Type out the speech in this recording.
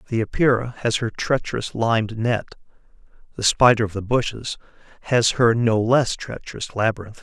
The Epeira has her treacherous limed net. The spider of the bushes has her no less treacherous labyrinth.